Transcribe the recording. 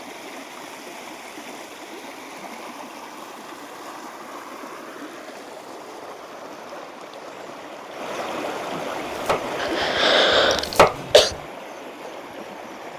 (no speech)